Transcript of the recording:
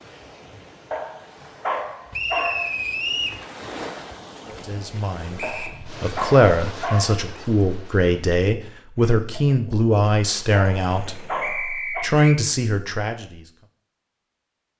His mind of Clara on such a cool gray day, with her keen blue eyes staring out, trying to see her tragedies.